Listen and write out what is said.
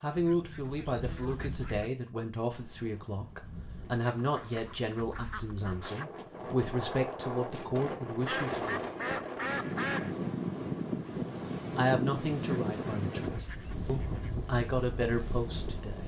Having ruled fully by the felucca today that went off at 3 o'clock, and have not yet General Acton's answer, with respect to what the court would wish you to do, I have nothing to write by the transfer. I got a better post today.